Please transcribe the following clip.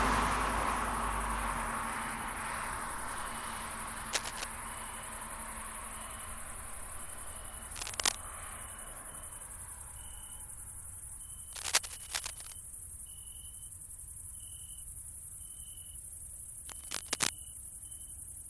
(no speech)